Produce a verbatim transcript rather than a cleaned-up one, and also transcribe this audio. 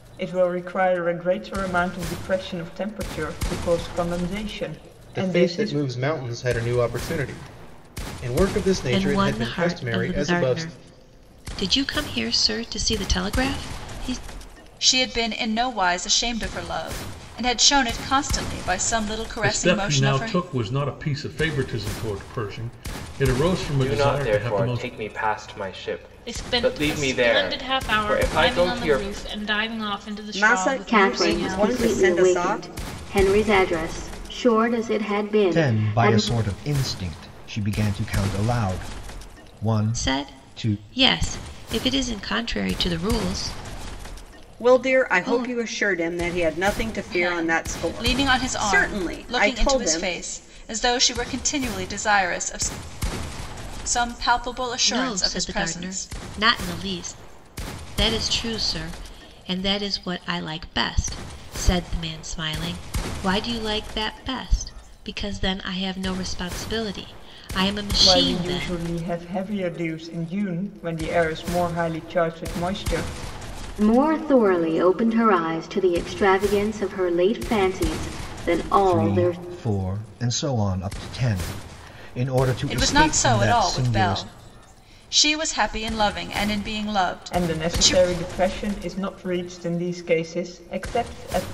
It will require a greater amount of depression of temperature to cause condensation. The and face that moves mountains had a new opportunity. In work of this nature, it had been customary as above. Did you come here, sir, to see the telegraph? He... She had been in no wise ashamed of her love, and had shown it constantly by some little caressing motion of her. The step she now took was not a piece of favoritism toward Pershing. It arose from a Do desire not, therefore, to have the most... take me past my ship. They spent but leave a me there, splendid half hour climbing on the your... roof and diving off into the straw. Catherine was completely awakened. Henry's address, short as it had been. Then, by a sort of instinct, she began to count aloud. One, said, two. Yes, if it isn't contrary to the rules. Well, dear, I hope oh. you assured him that he had nothing to fear yeah. on that score. Leaning on his arm, Certainly. looking I told into his him. face, as though she were continually desirous of some palpable assurance no, of his the presence. Gardener. Not in the least. That is true, sir, and that is what I like best, said the man, smiling. Why do you like that best? Because then I have no responsibility. I am a machine While we then. usually have heavier dews in June, when the air is more highly charged with moisture. More thoroughly opened her eyes to the extravagance of her late fancies than all Three, their... four, and so on up to ten. In order to it was not so at all with Belle. She was happy in loving and in being loved. And the necessary she... depression is not reached in these cases, except at